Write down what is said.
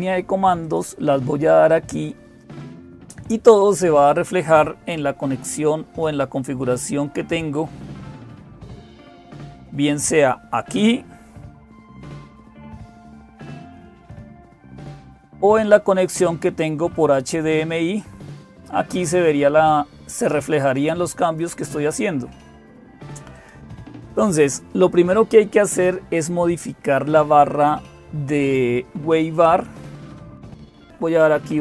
de comandos las voy a dar aquí y todo se va a reflejar en la conexión o en la configuración que tengo, bien sea aquí o en la conexión que tengo por HDMI. Aquí se reflejarían los cambios que estoy haciendo. Entonces, lo primero que hay que hacer es modificar la barra de Wave Bar. Voy a dar aquí